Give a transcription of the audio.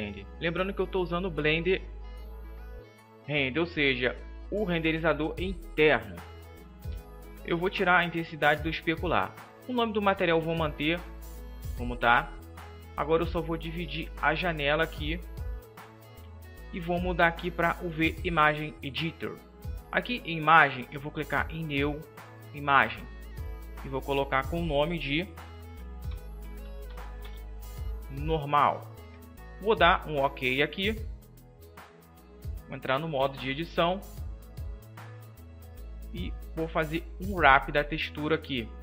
Lembrando que eu estou usando o Blender Render, ou seja, o renderizador interno. Eu vou tirar a intensidade do especular. O nome do material eu vou manter como tá. Agora eu só vou dividir a janela aqui e vou mudar aqui para o UV Imagem Editor. Aqui em imagem eu vou clicar em New Imagem e vou colocar com o nome de normal. Vou dar um OK aqui. Vou entrar no modo de edição e vou fazer um wrap da textura aqui.